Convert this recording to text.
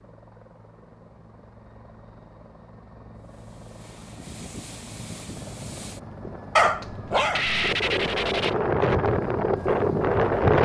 (no speech)